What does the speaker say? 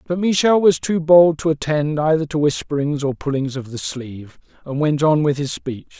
But Michel was too bold to attend either to whisperings or pullings of the sleeve, and went on with his speech.